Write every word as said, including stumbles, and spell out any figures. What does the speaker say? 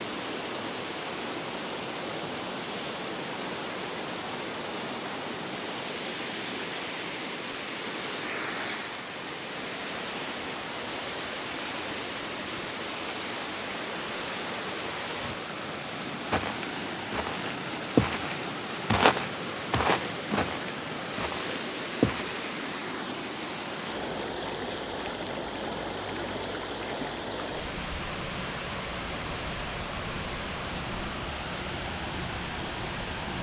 (no speech)